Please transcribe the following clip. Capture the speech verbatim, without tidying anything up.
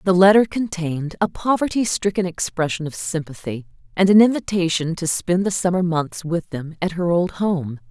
The letter contained a poverty-stricken expression of sympathy and an invitation to spend the summer months with them at her old home.